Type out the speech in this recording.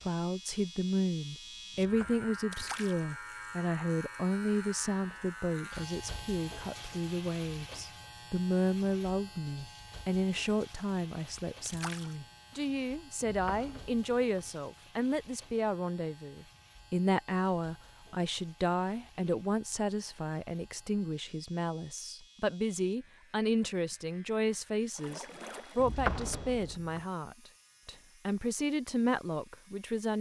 Clouds hid the moon, everything was obscure, and I heard only the sound of the boat as its keel cut through the waves. The murmur lulled me, and in a short time I slept soundly. "Do you," said I, "enjoy yourself, and let this be our rendezvous." In that hour I should die and at once satisfy and extinguish his malice. But busy, uninteresting, joyous faces brought back despair to my heart, and proceeded to Matlock, which was our